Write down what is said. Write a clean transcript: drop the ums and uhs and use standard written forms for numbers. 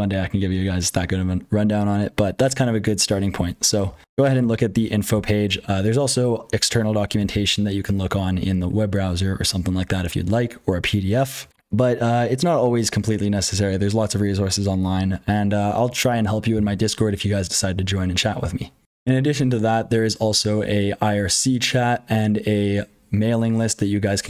one day I can give you guys that good of a rundown on it, but that's kind of a good starting point. So go ahead and look at the info page. There's also external documentation that you can look on in the web browser or something like that if you'd like, or a PDF. But it's not always completely necessary. There's lots of resources online, and I'll try and help you in my Discord if you guys decide to join and chat with me. In addition to that, there is also a IRC chat and a mailing list that you guys can